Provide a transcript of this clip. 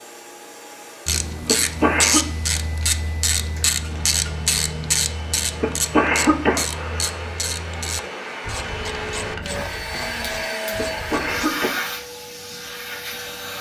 (no speech)